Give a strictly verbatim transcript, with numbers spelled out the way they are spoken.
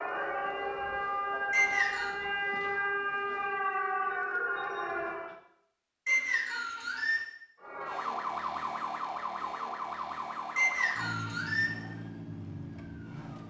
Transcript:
(no speech)